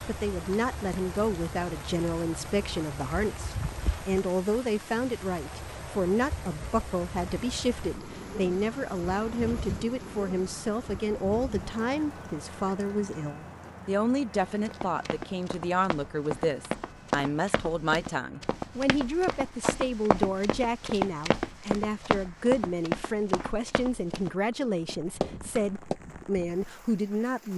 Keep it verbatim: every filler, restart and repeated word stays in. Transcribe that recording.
but they would not let him go without a general inspection of the harness. And although they found it right, for not a buckle had to be shifted, they never allowed him to do it for himself again all the time his father was ill. The only definite thought that came to the onlooker was this: I must hold my tongue. When he drew up at the stable door, Jack came out, and after a good many friendly questions and congratulations, said, "Man who did not